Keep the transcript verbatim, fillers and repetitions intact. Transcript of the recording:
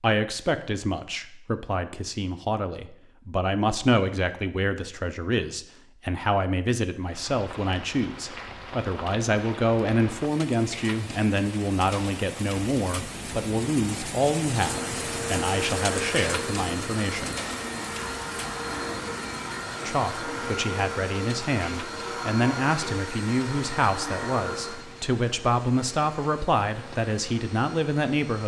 "I expect as much," replied Cassim haughtily, "but I must know exactly where this treasure is, and how I may visit it myself when I choose. Otherwise I will go and inform against you, and then you will not only get no more, but will lose all you have, and I shall have a share for my information." Chalk, which he had ready in his hand, and then asked him if he knew whose house that was, to which Baba Mustapha replied that as he did not live in that neighborhood,